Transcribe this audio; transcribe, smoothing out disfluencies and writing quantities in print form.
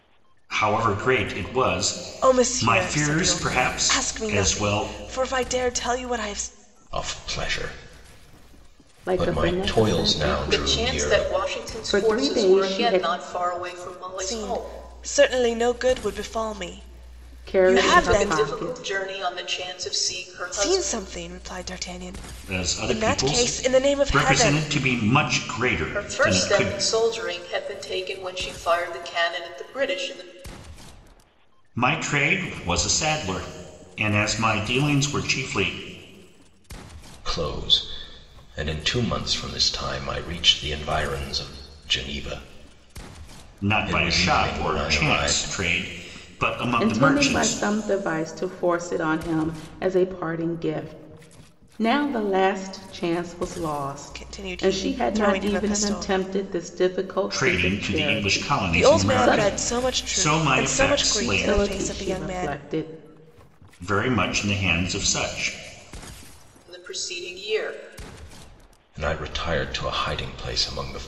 However great it was, oh, monsieur, my fears, perhaps, ask me as nothing, well. For if I dare tell you what I have... Of pleasure. Like but my toils now drew near. The chance that Washington's forces were again not far away from Molly's home. Certainly no good would befall me. You have been a difficult journey on the chance of seeing her husband. Seen something, replied D'Artagnan. As other in that case, in the name of heaven, to be much greater. Her first step in soldiering had been taken when she fired the cannon at the British in the... My trade was a saddler, and as my dealings were chiefly... clothes, and in 2 months from this time I reached the environs of Geneva. Not by a shop or a chance trade, but among the merchants. Intended by some device to force it on him as a parting gift. Now the last chance was lost, and she had not even attempted this difficult trading to the English colonies. The old man read so much truth and so much grief in the face of the young man. Very much in the hands of such. In the preceding year. And I retired to a hiding place among the